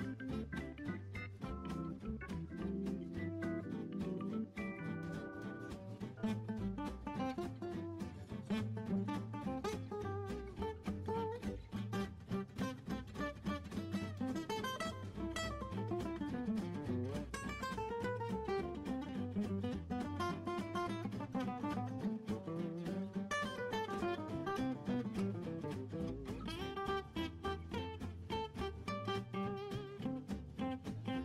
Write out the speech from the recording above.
(no speech)